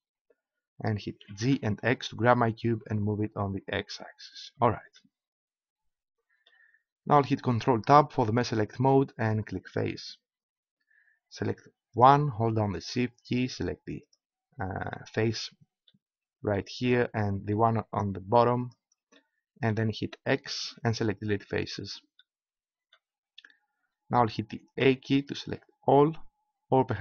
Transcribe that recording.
and hit Z and X to grab my cube and move it on the X-axis. Alright. Now I'll hit Ctrl Tab for the mesh select mode and click face. Select one, hold down the Shift key, select the face right here and the one on the bottom, and then hit X and select delete faces. Now I'll hit the A key to select all, or perhaps